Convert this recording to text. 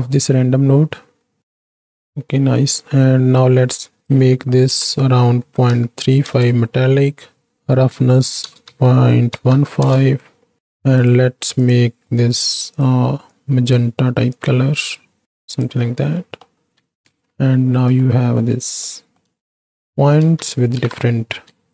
this random node. Okay, nice. And now let's make this around 0.35 metallic, roughness 0.15, and let's make this magenta type color, something like that. And now you have this points with different